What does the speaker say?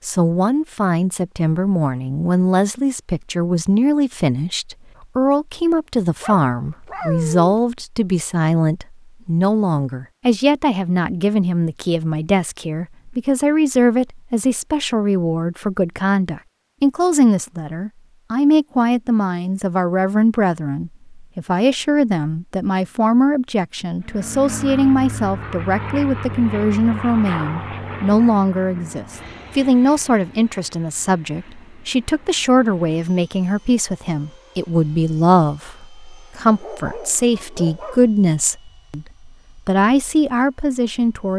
So one fine September morning, when Leslie's picture was nearly finished, Earl came up to the farm, resolved to be silent no longer. As yet I have not given him the key of my desk here, because I reserve it as a special reward for good conduct. In closing this letter, I may quiet the minds of our reverend brethren if I assure them that my former objection to associating myself directly with the conversion of Romaine no longer exists. Feeling no sort of interest in the subject, she took the shorter way of making her peace with him. It would be love, comfort, safety, goodness. But I see our position toward